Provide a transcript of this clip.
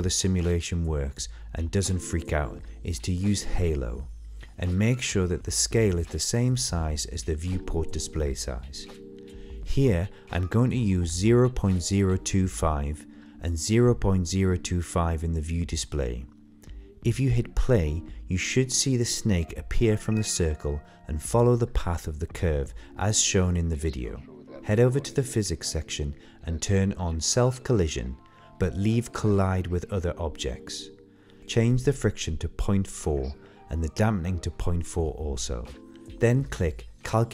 the simulation works and doesn't freak out is to use halo and make sure that the scale is the same size as the viewport display size. Here I'm going to use 0.025 and 0.025 in the view display. If you hit play, you should see the snake appear from the circle and follow the path of the curve as shown in the video. Head over to the physics section and turn on self-collision, but leave collide with other objects. Change the friction to 0.4 and the dampening to 0.4 also. Then click calculate